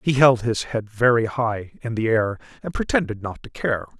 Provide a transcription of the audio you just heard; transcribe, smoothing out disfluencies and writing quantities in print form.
He held his head very high in the air and pretended not to care.